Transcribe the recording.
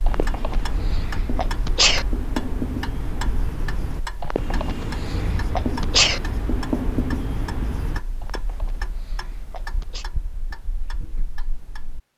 (no speech)